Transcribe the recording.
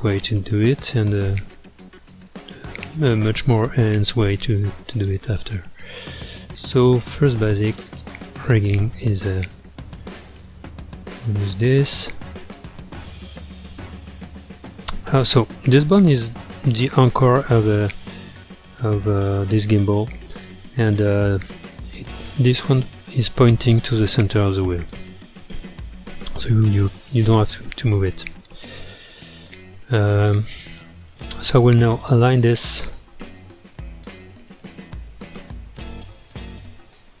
way to do it, and a much more advanced way to do it after. So first basic rigging is use this. So this bone is the anchor of this gimbal, and this one is pointing to the center of the wheel, so you don't have to move it. So I will now align this